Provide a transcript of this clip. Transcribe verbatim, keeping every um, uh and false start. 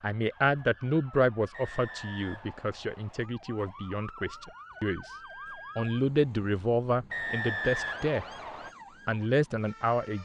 I may add that no bribe was offered to you because your integrity was beyond question. Anyways, unloaded the revolver in the desk there, and less than an hour ago